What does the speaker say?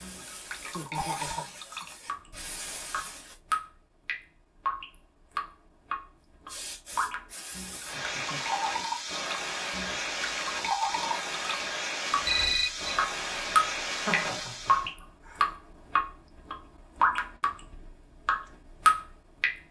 (no speech)